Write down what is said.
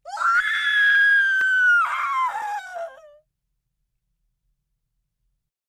(no speech)